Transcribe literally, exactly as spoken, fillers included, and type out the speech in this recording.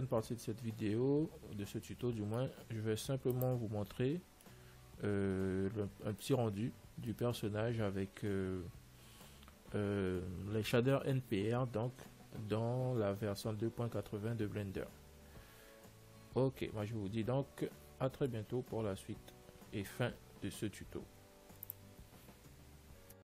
Une partie de cette vidéo, de ce tuto du moins, je vais simplement vous montrer euh, un petit rendu du personnage avec euh, euh, les shaders N P R, donc dans la version deux point quatre-vingts de Blender. Ok, moi je vous dis donc à très bientôt pour la suite et fin de ce tuto.